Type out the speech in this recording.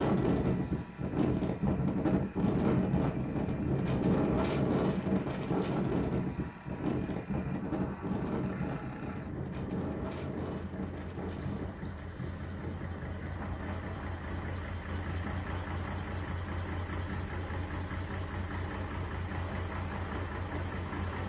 (no speech)